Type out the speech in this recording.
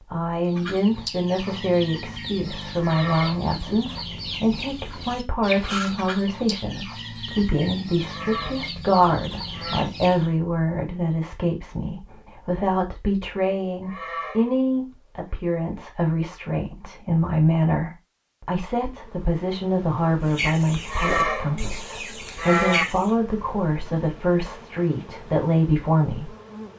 I invent the necessary excuse for my long absence and take my part in the conversation, keeping the strictest guard on every word that escapes me, without betraying any appearance of restraint in my manner. I set the position of the harbor by my pilot compass, and then followed the course of the first street that lay before me.